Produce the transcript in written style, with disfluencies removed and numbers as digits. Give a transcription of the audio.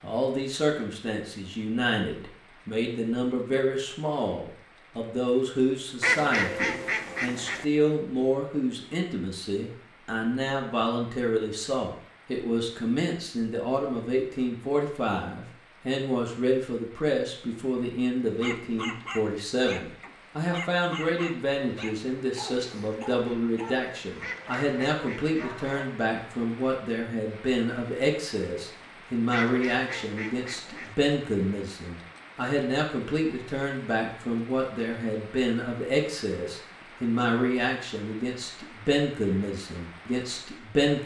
All these circumstances united made the number very small of those whose society, and still more whose intimacy, I now voluntarily sought. It was commenced in the autumn of 1845 and was ready for the press before the end of 1847. I have found great advantages in this system of double redaction. I had now completely turned back from what there had been of excess in my reaction against Benthamism. I had now completely turned back from what there had been of excess in my reaction against Benthamism,